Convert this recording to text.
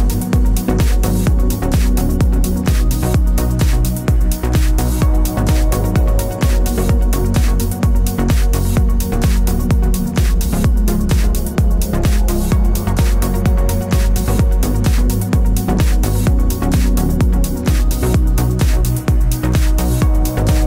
(no speech)